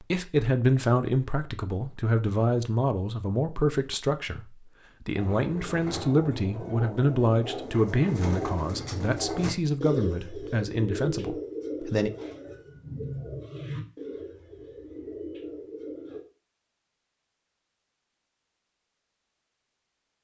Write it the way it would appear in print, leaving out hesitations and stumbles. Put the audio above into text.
If it had been found impracticable to have devised models of a more perfect structure, the enlightened friends to liberty would have been obliged to abandon the cause of that species of government as indefensible.